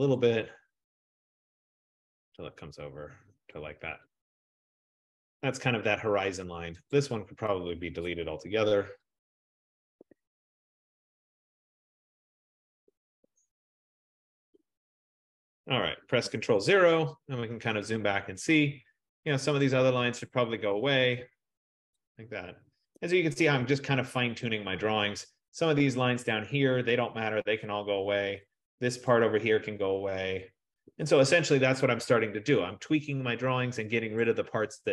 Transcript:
little bit till it comes over to like that. That's kind of that horizon line. This one could probably be deleted altogether. All right, press Control-0, and we can kind of zoom back and see, you know, some of these other lines should probably go away like that. And so you can see how I'm just kind of fine-tuning my drawings. Some of these lines down here, they don't matter. They can all go away. This part over here can go away. And so essentially that's what I'm starting to do. I'm tweaking my drawings and getting rid of the parts that